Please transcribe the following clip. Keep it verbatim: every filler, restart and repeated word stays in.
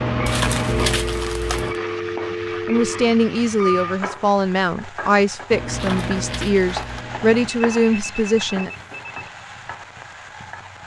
and was standing easily over his fallen mount, eyes fixed on the beast's ears, ready to resume his position